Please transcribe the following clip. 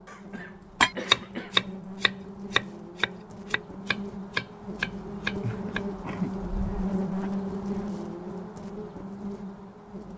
(no speech)